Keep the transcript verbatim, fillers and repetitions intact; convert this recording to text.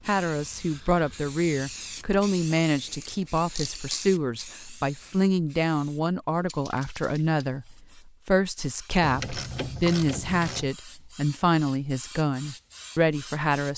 Hatteras, who brought up the rear, could only manage to keep off his pursuers by flinging down one article after another, first his cap, then his hatchet, and finally his gun, ready for Hatteras.